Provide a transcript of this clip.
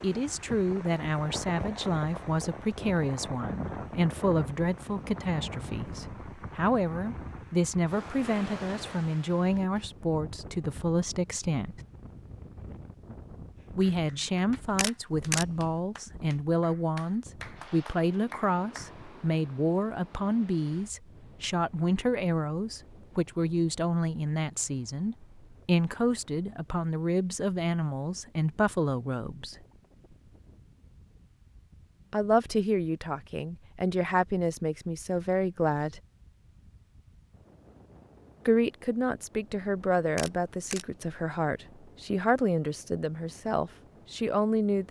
It is true that our savage life was a precarious one and full of dreadful catastrophes. However, this never prevented us from enjoying our sports to the fullest extent. We had sham fights with mud balls and willow wands. We played lacrosse, made war upon bees, shot winter arrows, which were used only in that season, and coasted upon the ribs of animals and buffalo robes. I love to hear you talking, and your happiness makes me so very glad. Garit could not speak to her brother about the secrets of her heart. She hardly understood them herself. She only knew